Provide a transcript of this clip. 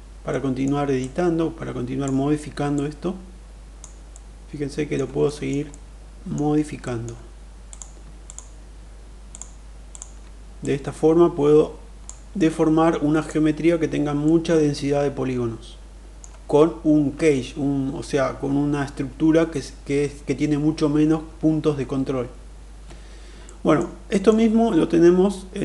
para continuar editando, para continuar modificando esto. Fíjense que lo puedo seguir modificando. De esta forma puedo deformar una geometría que tenga mucha densidad de polígonos con un cache, o sea, con una estructura que tiene mucho menos puntos de control. Bueno, esto mismo lo tenemos